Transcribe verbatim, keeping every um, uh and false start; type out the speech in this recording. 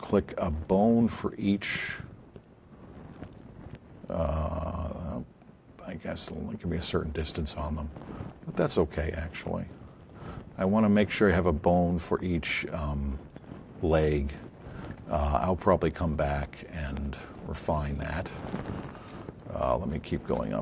click a bone for each, uh, I guess there can be a certain distance on them, but that's okay actually. I want to make sure I have a bone for each um, leg. Uh, I'll probably come back and refine that. Uh, let me keep going up.